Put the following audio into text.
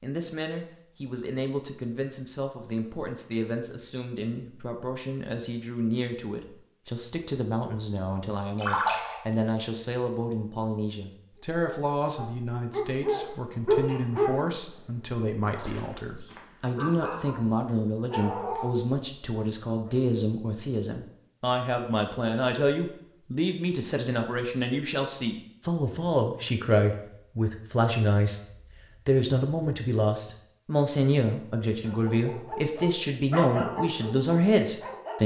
In this manner, he was enabled to convince himself of the importance the events assumed in proportion as he drew near to it. Shall stick to the mountains now until I am old, and then I shall sail a boat in Polynesia. Tariff laws of the United States were continued in force until they might be altered. I do not think modern religion owes much to what is called deism or theism. I have my plan, I tell you. Leave me to set it in operation, and you shall see. Follow, follow, she cried, with flashing eyes. There is not a moment to be lost. Monseigneur, objected Gourville, if this should be known, we should lose our heads.